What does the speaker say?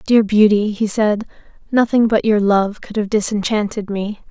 "Dear beauty," he said, "nothing but your love could have disenchanted me.